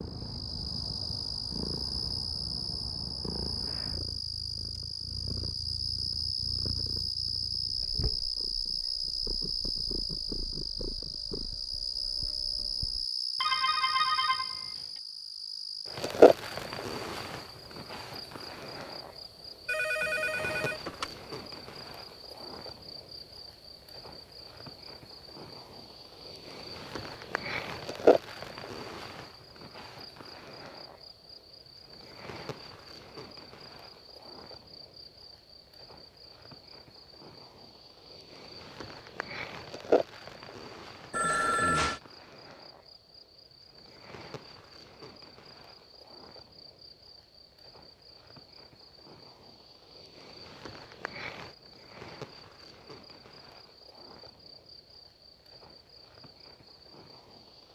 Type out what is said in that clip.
(no speech)